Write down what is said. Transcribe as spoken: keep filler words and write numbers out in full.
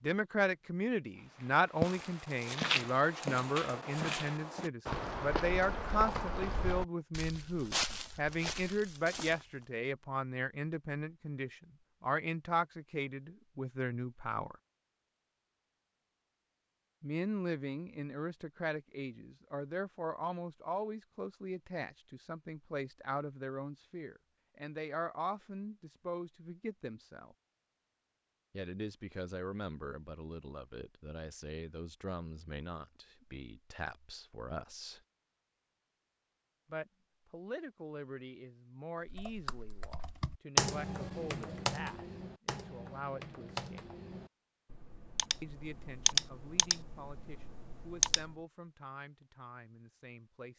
Democratic communities not only contain a large number of independent citizens, but they are constantly filled with men who, having entered but yesterday upon their independent condition, are intoxicated with their new power. Men living in aristocratic ages are therefore almost always closely attached to something placed out of their own sphere, and they are often disposed to forget themselves. Yet it is because I remember but a little of it that I say those drums may not be taps for us. But political liberty is more easily lost. To neglect the hold of that is to allow it to escape. The attention of leading politicians who assemble from time to time in the same places.